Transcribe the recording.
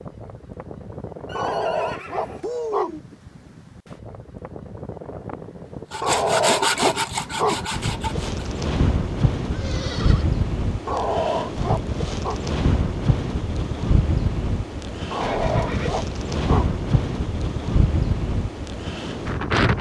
(no speech)